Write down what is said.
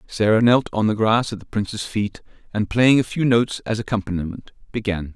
Sarah knelt on the grass at the prince's feet and, playing a few notes as accompaniment, began.